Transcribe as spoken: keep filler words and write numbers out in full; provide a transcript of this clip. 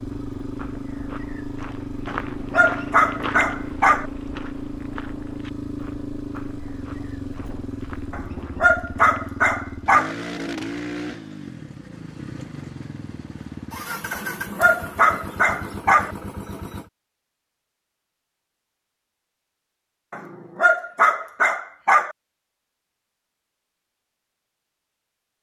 (no speech)